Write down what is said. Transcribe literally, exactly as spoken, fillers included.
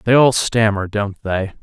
They all stammer, don't they?